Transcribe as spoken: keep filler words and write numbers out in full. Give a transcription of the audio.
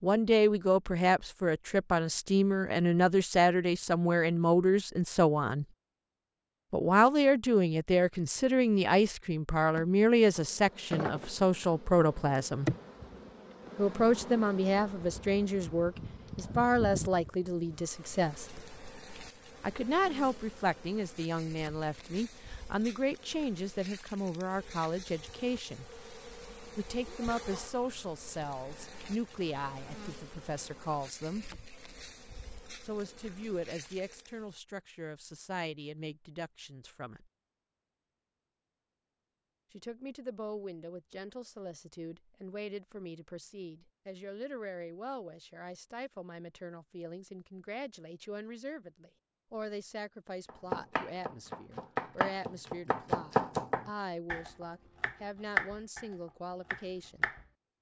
One day we go perhaps for a trip on a steamer, and another Saturday somewhere in motors, and so on. But while they are doing it, they are considering the ice cream parlor merely as a section of social protoplasm. To approach them on behalf of a stranger's work is far less likely to lead to success. I could not help reflecting, as the young man left me, on the great changes that have come over our college education. We take them up as social cells, nuclei, I think the professor calls them, so as to view it as the external structure of society and make deductions from it. She took me to the bow window with gentle solicitude and waited for me to proceed. As your literary well-wisher, I stifle my maternal feelings and congratulate you unreservedly. Or they sacrifice plot to atmosphere, or atmosphere to plot. I, worse luck, have not one single qualification.